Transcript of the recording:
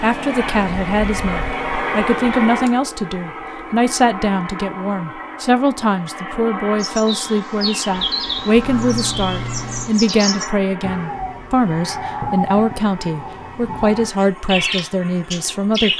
After the cat had had his milk, I could think of nothing else to do, and I sat down to get warm. Several times the poor boy fell asleep where he sat, wakened with a start, and began to pray again. Farmers in our county were quite as hard-pressed as their neighbors from other